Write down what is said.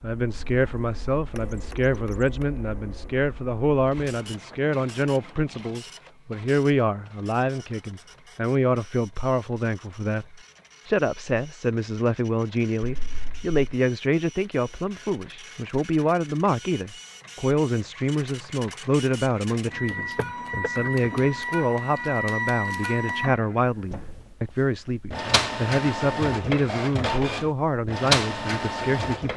I've been scared for myself, and I've been scared for the regiment, and I've been scared for the whole army, and I've been scared on general principles. But here we are, alive and kicking, and we ought to feel powerful thankful for that. "Shut up, Seth," said Mrs. Leffingwell genially. "You'll make the young stranger think you're plumb foolish, which won't be wide of the mark either." Coils and streamers of smoke floated about among the trees, and suddenly a gray squirrel hopped out on a bough and began to chatter wildly, like very sleepy. The heavy supper and the heat of the room pulled so hard on his eyelids that he could scarcely keep